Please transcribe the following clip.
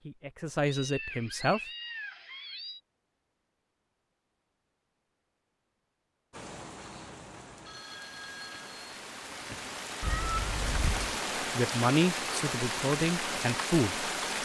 he exercises it himself. With money, suitable clothing, and food,